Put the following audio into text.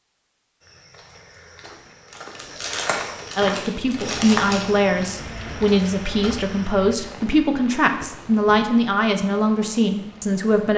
The pupil in the eye glares. When it is appeased or composed, the pupil contracts, and the light in the eye is no longer seen. Who have been